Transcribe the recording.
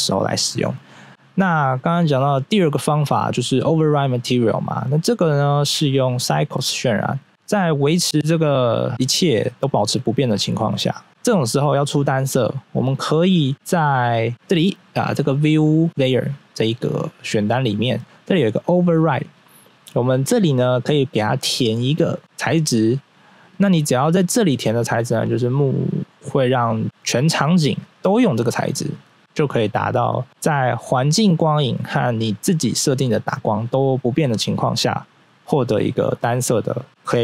时候来使用。那刚刚讲到第二个方法就是 override material 嘛，那这个呢是用 cycles 渲染，在维持这个一切都保持不变的情况下，这种时候要出单色，我们可以在这里这个 view layer 这一个选单里面，这里有一个 override， 我们这里呢可以给它填一个材质，那你只要在这里填的材质呢，就是木会让全场景都用这个材质，就可以达到在环境光影和你自己设定的打光都不变的情况下，获得一个单色的